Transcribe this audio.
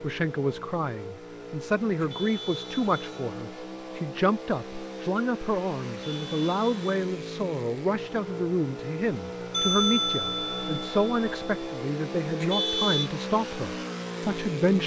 Ushenka was crying, and suddenly her grief was too much for her. She jumped up, flung up her arms, and with a loud wail of sorrow rushed out of the room to him, to her Mitya, and so unexpectedly that they had not time to stop her. Such adventure